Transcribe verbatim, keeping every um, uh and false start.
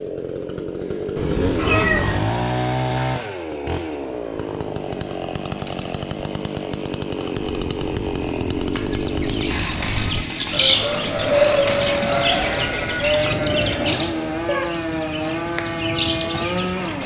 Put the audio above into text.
(no speech)